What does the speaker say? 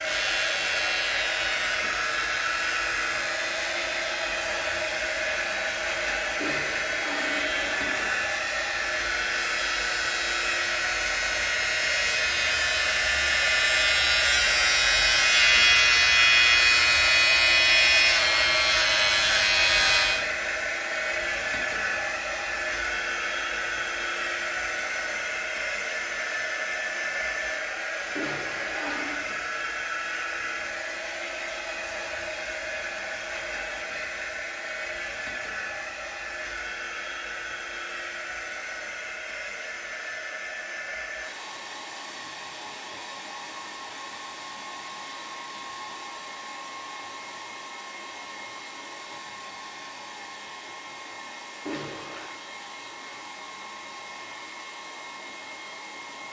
(no speech)